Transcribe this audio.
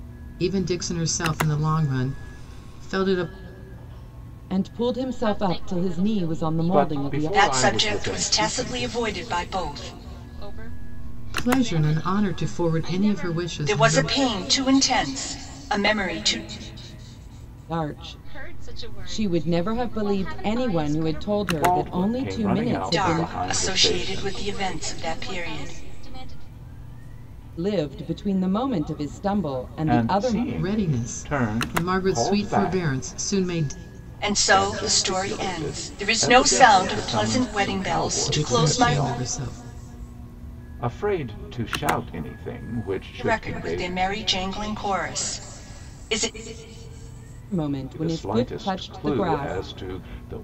Even Dixon herself, in the long run, felt it and pulled himself up till his knee was on the molding of the altar. That subject was tacitly avoided by both. Pleasure and an honor to forward any of her wishes. There was a pain too intense, a memory too... Arch. She would never have believed anyone who had told her that only 2 minutes had been associated with the events of that period. Lived between the moment of his stumble and the other readiness, and Margaret's sweet forbearance soon made... And so the story ends. There is no sound of pleasant wedding bells to close my eyes. Afraid to shout anything which should record with their merry jangling chorus. Is it moment when his foot touched the grass? As to the